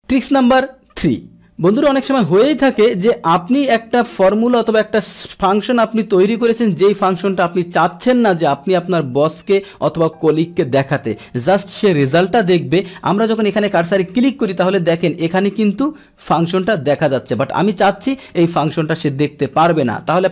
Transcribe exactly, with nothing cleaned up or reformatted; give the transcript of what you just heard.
Tricks number three, বন্ধুরা অনেক সময় হয়েই থাকে যে আপনি একটা ফর্মুলা অথবা একটা ফাংশন আপনি তৈরি করেছেন, যেই ফাংশনটা আপনি চাচ্ছেন না যে আপনি আপনার বসকে অথবা কলিগকে দেখাতে, জাস্ট সে রেজাল্টটা দেখবে। আমরা যখন এখানে কার্সারে ক্লিক করি তাহলে দেখেন এখানে কিন্তু ফাংশনটা দেখা যাচ্ছে, বাট আমি চাচ্ছি এই ফাংশনটা সে দেখতে পারবে না। তাহলে